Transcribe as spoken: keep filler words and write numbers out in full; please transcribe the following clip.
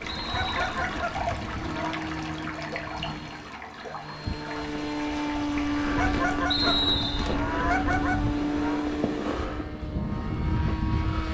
(no speech)